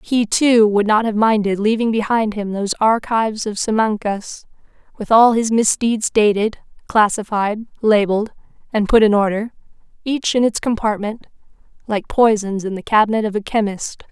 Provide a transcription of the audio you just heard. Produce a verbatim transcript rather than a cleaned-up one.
He, too, would not have minded leaving behind him those archives of Simancas, with all his misdeeds dated, classified, labeled, and put in order, each in its compartment, like poisons in the cabinet of a chemist.